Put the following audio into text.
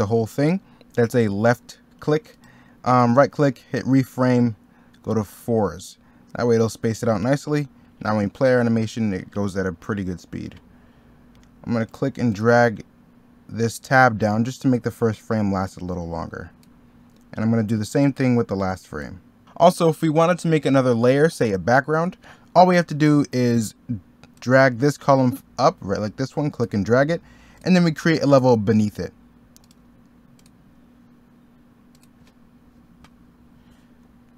the whole thing. That's a left click. Right click, hit reframe, go to 4s. That way it'll space it out nicely. Now when you play our animation, it goes at a pretty good speed. I'm going to click and drag this tab down just to make the first frame last a little longer. And I'm going to do the same thing with the last frame. Also, if we wanted to make another layer, say a background, all we have to do is drag this column up, right like this one, click and drag it, and then we create a level beneath it.